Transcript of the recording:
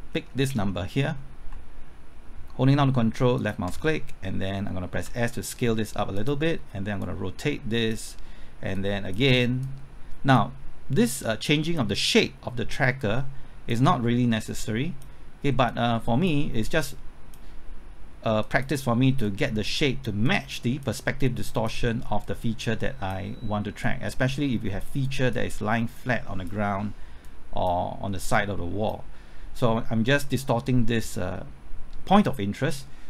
pick this number here, holding down the control, left mouse click, and then I'm going to press S to scale this up a little bit, and then I'm going to rotate this, and then again. Now this changing of the shape of the tracker is not really necessary, okay, but for me it's just practice for me to get the shape to match the perspective distortion of the feature that I want to track, especially if you have feature that is lying flat on the ground or on the side of the wall. So I'm just distorting this point of interest